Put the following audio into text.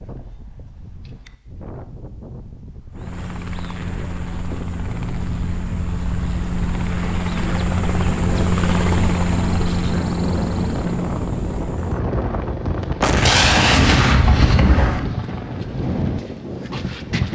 (no speech)